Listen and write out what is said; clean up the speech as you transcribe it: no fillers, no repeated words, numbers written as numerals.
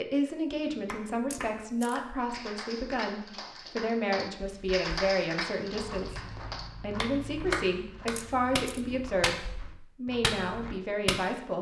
It is an engagement in some respects not prosperously begun, for their marriage must be at a very uncertain distance, and even secrecy, as far as it can be observed, may now be very advisable.